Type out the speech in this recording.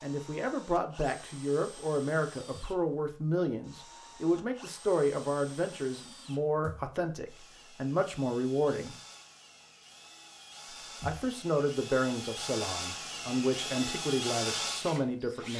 And if we ever brought back to Europe or America a pearl worth millions, it would make the story of our adventures more authentic and much more rewarding. I first noted the bearings of Ceylon, on which antiquity lavished so many different names.